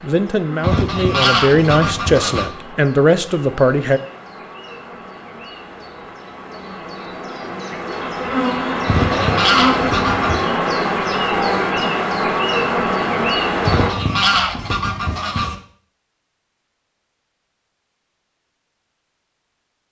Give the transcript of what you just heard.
Linton mounted me on a very nice chestnut, and the rest of the party had